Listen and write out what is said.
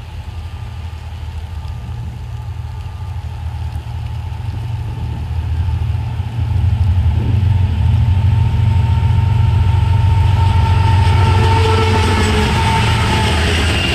(no speech)